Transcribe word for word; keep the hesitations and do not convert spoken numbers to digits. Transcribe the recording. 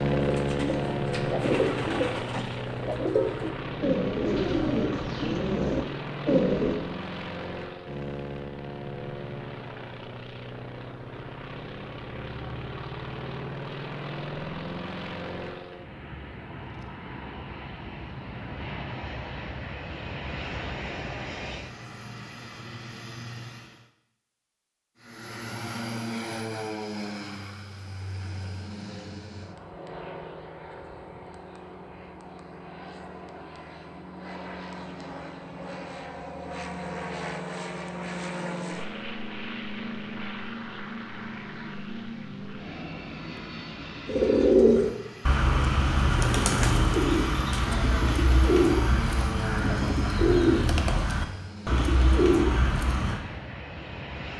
(no speech)